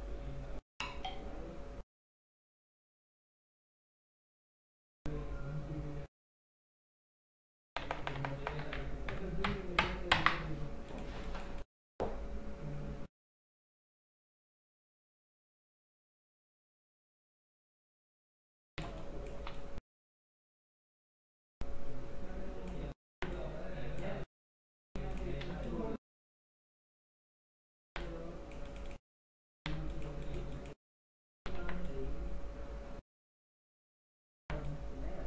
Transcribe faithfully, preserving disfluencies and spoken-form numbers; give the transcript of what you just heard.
(no speech)